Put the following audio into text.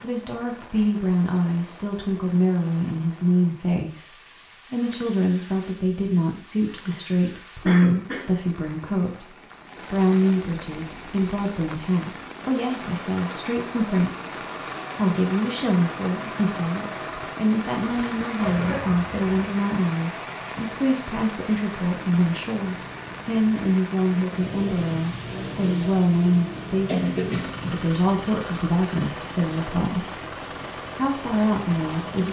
but his dark, beady brown eyes still twinkled merrily in his lean face, and the children felt that they did not suit the straight, plain, stuffy brown coat, brown knee breeches, and broad-brimmed hat. "Oh yes," I said, "straight from France. I'll give you $1 shilling for it," he says, and with that money in my hand, I'll put a wind in my eye, I squeezed past the interport and went ashore. Him and his long-hilted umbrella, or as well known as the stage manager, but there's all sorts of tobacconists, they reply. "How far out, now, would you